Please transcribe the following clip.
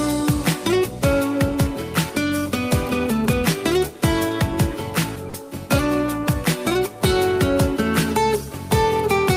(no speech)